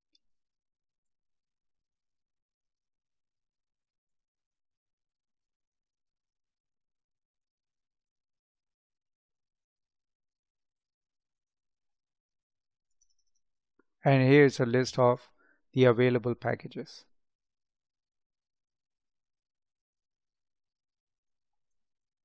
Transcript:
And here's a list of the available packages.